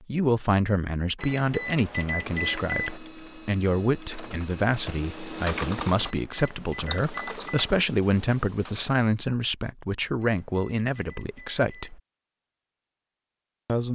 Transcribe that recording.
You will find her manners beyond anything I can describe, and your wit and vivacity, I think, must be acceptable to her, especially when tempered with the silence and respect which her rank will inevitably excite.